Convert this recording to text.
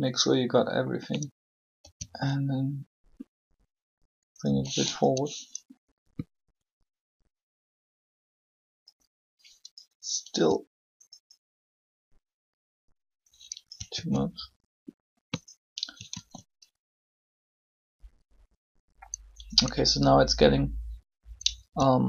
make sure you got everything, and then bring it a bit forward. Still too much. Okay, so now it's getting